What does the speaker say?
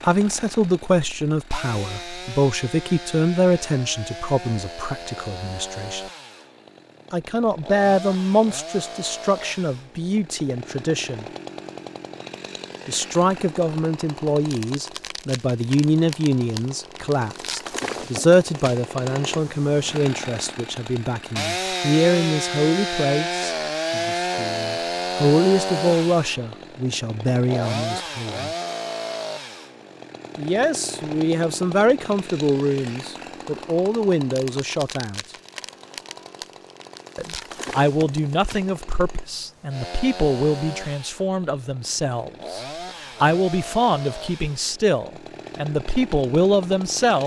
Having settled the question of power, the Bolsheviki turned their attention to problems of practical administration. I cannot bear the monstrous destruction of beauty and tradition. The strike of government employees, led by the Union of Unions, collapsed, deserted by the financial and commercial interests which had been backing them. Here in this holy place, the holiest of all Russia, we shall bury our most holy. Yes, we have some very comfortable rooms, but all the windows are shot out. I will do nothing of purpose, and the people will be transformed of themselves. I will be fond of keeping still, and the people will of themselves